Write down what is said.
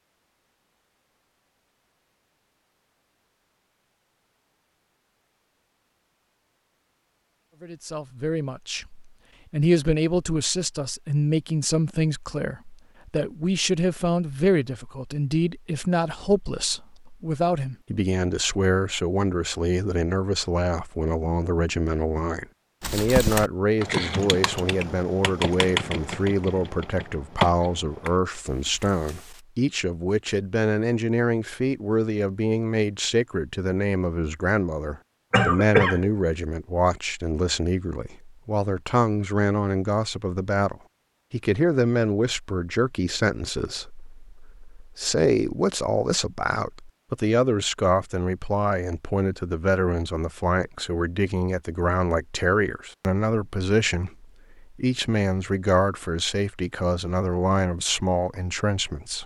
Itself very much, and he has been able to assist us in making some things clear that we should have found very difficult, indeed, if not hopeless, without him. He began to swear so wondrously that a nervous laugh went along the regimental line, and he had not raised his voice when he had been ordered away from 3 little protective piles of earth and stone, each of which had been an engineering feat worthy of being made sacred to the name of his grandmother. The men of the new regiment watched and listened eagerly, while their tongues ran on in gossip of the battle. He could hear the men whisper jerky sentences. "Say, what's all this about?" But the others scoffed in reply and pointed to the veterans on the flanks who were digging at the ground like terriers. In another position, each man's regard for his safety caused another line of small entrenchments.